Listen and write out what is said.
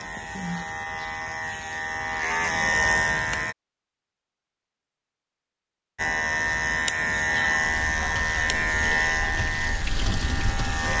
(no speech)